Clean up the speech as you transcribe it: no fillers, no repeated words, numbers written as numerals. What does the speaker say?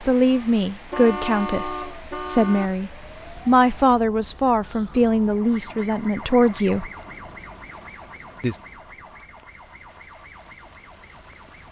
"Believe me, good Countess," said Mary, "my father was far from feeling the least resentment towards you."